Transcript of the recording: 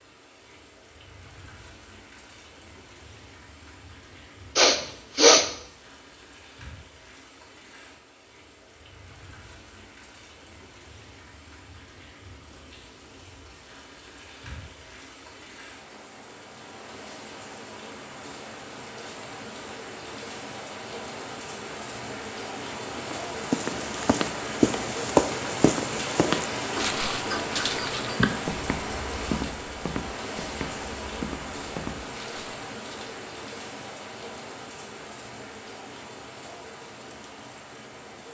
(no speech)